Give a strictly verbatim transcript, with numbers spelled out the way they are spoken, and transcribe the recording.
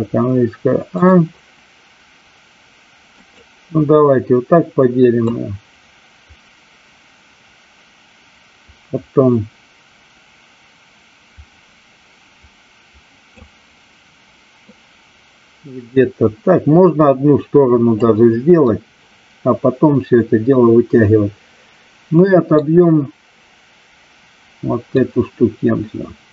Там есть А. Ну давайте вот так поделим. Потом где-то так. Можно одну сторону даже сделать, а потом все это дело вытягивать. Мы отобьем вот эту штукенцию.